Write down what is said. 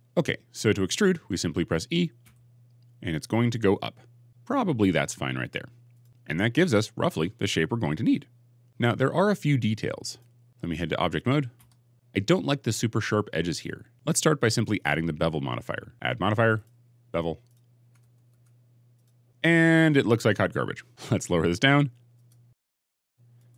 Okay, so to extrude, we simply press E, and it's going to go up. Probably that's fine right there. And that gives us roughly the shape we're going to need. Now, there are a few details. Let me head to object mode. I don't like the super sharp edges here. Let's start by simply adding the bevel modifier. Add modifier, bevel. And it looks like hot garbage. Let's lower this down.